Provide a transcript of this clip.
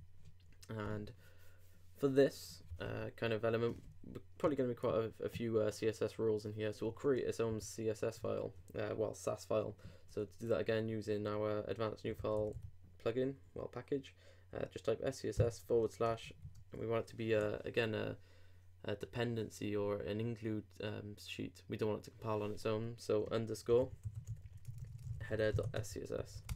And for this kind of element, we're probably going to be quite a few CSS rules in here, so we'll create its own CSS file, SAS file. So to do that again, using our advanced new file plugin, package, just type scss /, and we want it to be again a dependency or an include sheet. We don't want it to compile on its own, so _ header.scss.